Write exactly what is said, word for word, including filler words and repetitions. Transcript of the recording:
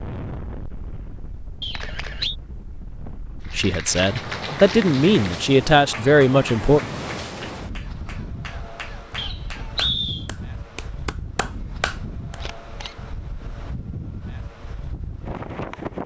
she had said. That didn't mean that she attached very much importance.